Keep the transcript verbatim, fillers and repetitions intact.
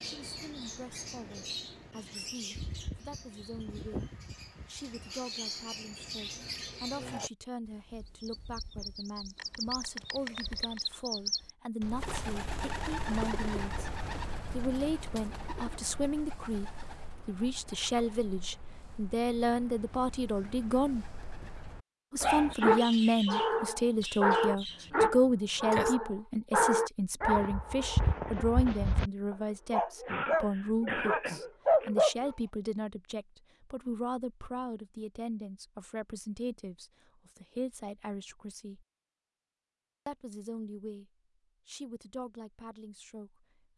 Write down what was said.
She was swimming breast forward, as was he, for that was his only way. She with a dog-like paddling stroke, and often she turned her head to look backward at the man. The mast had already begun to fall, and the nuts lay thickly among the leads. They were late when, after swimming the creek, they reached the Shell village, and there learned that the party had already gone. It was fun for the young men, whose tale is told here, to go with the Shell people and assist in spearing fish or drawing them from the river's depths upon rude hooks. And the Shell people did not object, but were rather proud of the attendance of representatives of the hillside aristocracy. That was his only way. She with a dog-like paddling stroke,